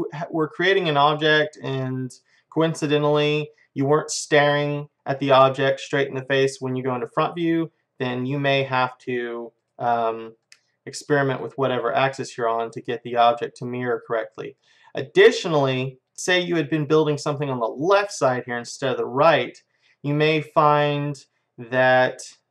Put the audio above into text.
were creating an object and coincidentally you weren't staring at the object straight in the face when you go into front view, then you may have to experiment with whatever axis you're on to get the object to mirror correctly. Additionally, say you had been building something on the left side here instead of the right, you may find that